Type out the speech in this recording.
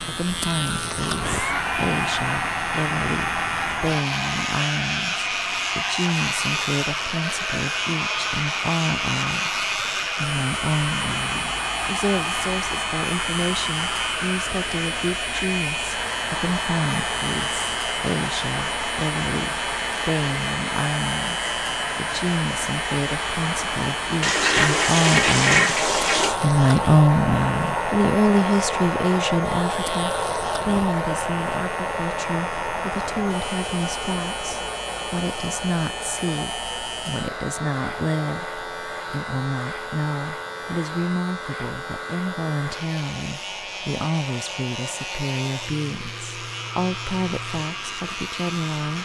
Open time space, Asia, glory, burn in eyes, the genius and creative principle of each and all eyes, in my own mind. Observe the sources of our information in respect to the group genius. Open time space, Asia, glory, burn in eyes, the genius and creative principle of each and all eyes, in my own mind. In the early history of Asia and Africa, nomadism and agriculture were the two antagonist facts. What it does not see, what it does not live, it will not know. It is remarkable that involuntarily we always breed as superior beings. All private facts are to be generalized